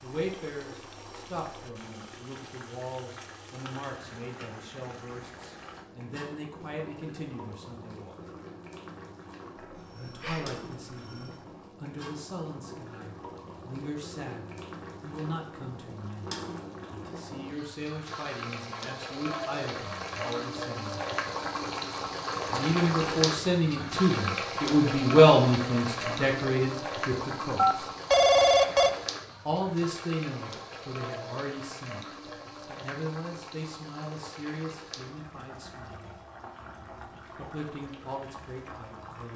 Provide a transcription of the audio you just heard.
The wayfarers stopped for a moment to look at the walls and the marks made by the shell bursts, and then they quietly continued their Sunday walk. The twilight this evening, under the sullen sky, lingers sad and will not come to an end, and to see your sailors fighting is an absolute eye-opener to all the seamen. And even before sending it to them, it would be well, methinks, to decorate it with the cross. All this they know, for they have already seen it, but nevertheless they smile a serious, dignified smile, uplifting all its great height to the